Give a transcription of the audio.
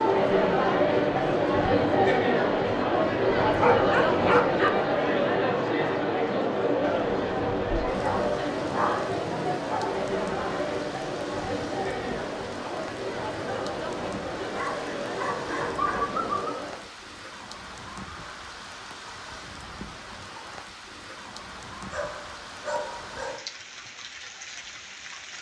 (no speech)